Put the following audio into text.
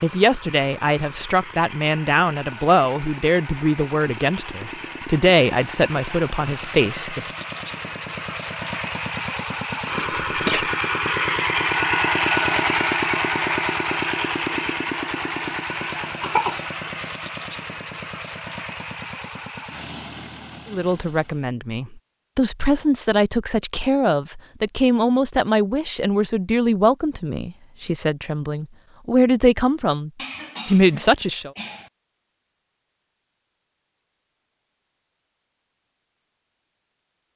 If yesterday I'd have struck that man down at a blow who dared to breathe a word against her, today I'd set my foot upon his face. Little to recommend me. Those presents that I took such care of, that came almost at my wish and were so dearly welcome to me, she said, trembling. Where did they come from? You made such a show.